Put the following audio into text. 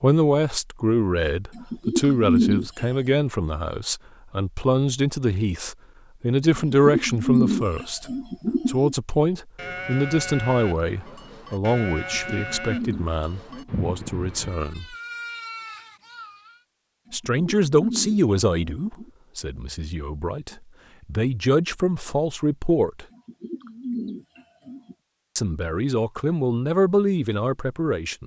When the west grew red, the two relatives came again from the house and plunged into the heath in a different direction from the first, towards a point in the distant highway along which the expected man was to return. "Strangers don't see you as I do," said Mrs. Yeobright. "They judge from false report. Some berries or Clem will never believe in our preparation."